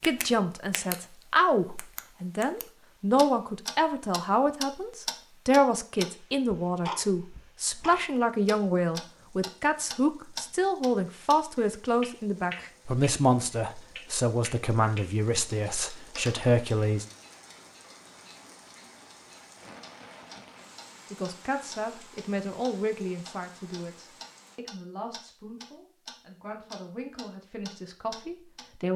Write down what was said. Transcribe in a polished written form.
Kit jumped and said, "Ow!" And then, no one could ever tell how it happened, there was Kit in the water too, splashing like a young whale, with Kat's hook still holding fast to his clothes in the back. From this monster, so was the command of Eurystheus, should Hercules. Because Kat said it made them all wriggly inside to do it. Taking the last spoonful, and Grandfather Winkle had finished his coffee, they